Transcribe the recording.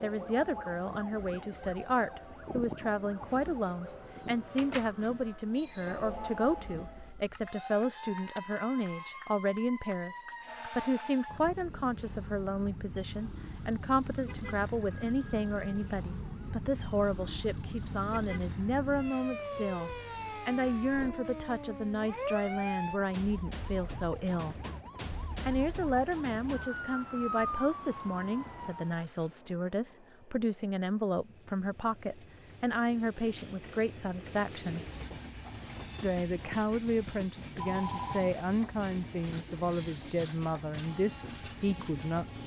There was the other girl on her way to study art, who was traveling quite alone and seemed to have nobody to meet her or to go to, except a fellow student of her own age, already in Paris, but who seemed quite unconscious of her lonely position and competent to grapple with anything or anybody. But this horrible ship keeps on and is never a moment still, and I yearn for the touch of the nice dry land where I needn't feel so ill. "And here's a letter, ma'am, which has come for you by post this morning," said the nice old stewardess, producing an envelope from her pocket and eyeing her patient with great satisfaction. Today the cowardly apprentice began to say unkind things of Oliver's dead mother, and this he could not